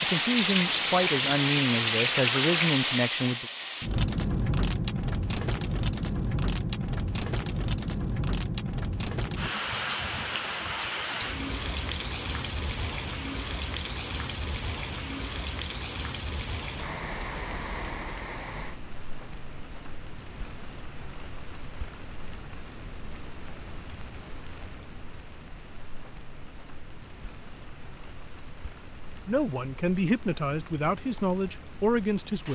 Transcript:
Confusion quite as unmeaning as this has arisen in connection with the No one can be hypnotized without his knowledge or against his will.